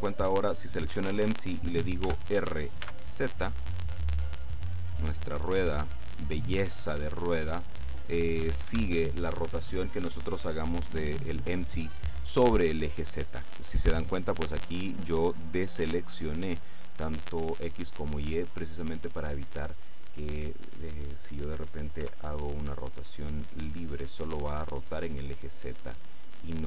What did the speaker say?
cuenta ahora, si selecciono el empty y le digo RZ, nuestra rueda, belleza de rueda, sigue la rotación que nosotros hagamos del empty sobre el eje Z. Si se dan cuenta, pues aquí yo deseleccioné tanto X como Y precisamente para evitar que si yo de repente hago una rotación libre, solo va a rotar en el eje Z y no